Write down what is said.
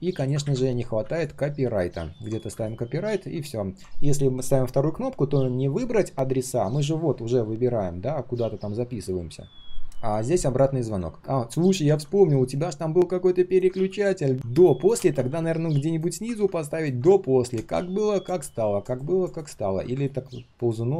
И, конечно же, не хватает копирайта. Где-то ставим копирайт и все. Если мы ставим вторую кнопку, то не выбрать адреса. Мы же вот уже выбираем, да, куда-то там записываемся. А здесь обратный звонок. Слушай, я вспомнил, у тебя же там был какой-то переключатель. До-после, тогда, наверное, где-нибудь снизу поставить до-после. Как было, как стало. Как было, как стало. Или так ползунок.